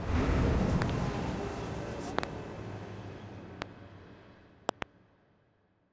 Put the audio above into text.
(no speech)